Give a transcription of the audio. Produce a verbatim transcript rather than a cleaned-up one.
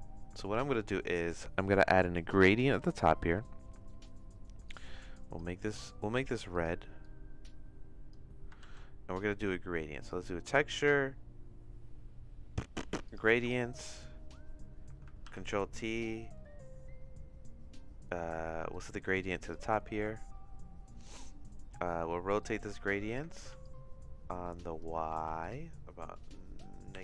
So what I'm going to do is I'm going to add in a gradient at the top here. We'll make this we'll make this red. And we're going to do a gradient. So let's do a texture, gradients, Control T. Uh, we'll set the gradient to the top here. Uh, we'll rotate this gradient on the Y about